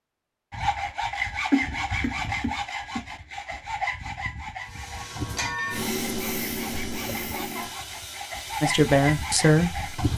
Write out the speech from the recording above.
Mr. Bear, sir?